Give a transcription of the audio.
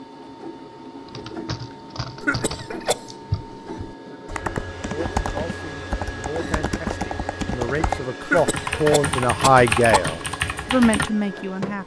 The rapes of a crop born in a high gale. We're meant to make you unhappy.